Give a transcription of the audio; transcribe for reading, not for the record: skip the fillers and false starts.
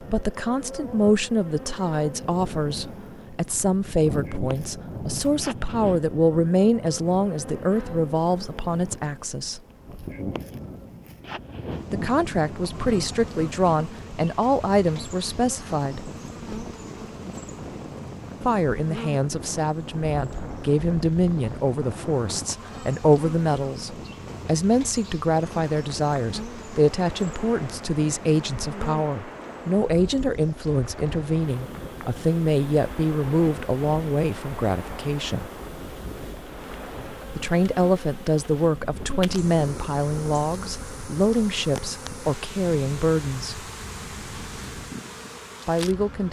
But the constant motion of the tides offers, at some favored points, a source of power that will remain as long as the Earth revolves upon its axis. The contract was pretty strictly drawn, and all items were specified. Fire in the hands of savage man gave him dominion over the forests and over the metals. As men seek to gratify their desires, they attach importance to these agents of power. No agent or influence intervening, a thing may yet be removed a long way from gratification. The trained elephant does the work of 20 men piling logs, loading ships, or carrying burdens. By legal conditions,